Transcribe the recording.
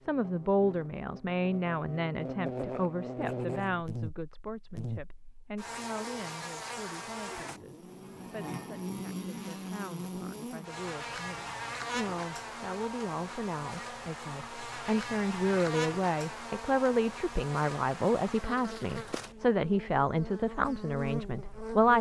Some of the bolder males may now and then attempt to overstep the bounds of good sportsmanship and crowd in to 45 paces, but such tactics are frowned upon by the rules committee. "Well, that will be all for now," I said, and turned wearily away, cleverly tripping my rival as he passed me, so that he fell into the fountain arrangement, while I